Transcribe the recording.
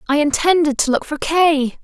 I intended to look for Kay.